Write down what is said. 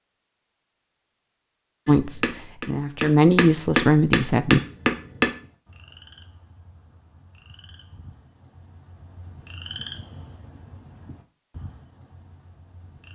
points, and after many useless remedies have been